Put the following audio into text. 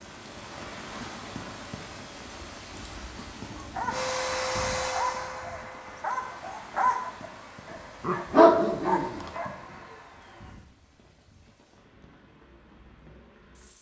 (no speech)